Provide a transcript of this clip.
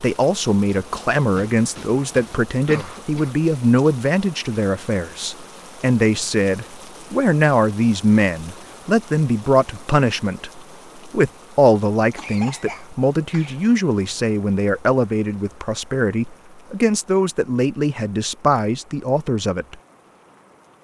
They also made a clamor against those that pretended he would be of no advantage to their affairs. And they said, "Where now are these men? Let them be brought to punishment," with all the like things that multitudes usually say when they are elevated with prosperity against those that lately had despised the authors of it.